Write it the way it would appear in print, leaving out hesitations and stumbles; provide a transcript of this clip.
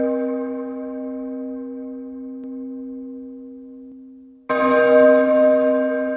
(no speech)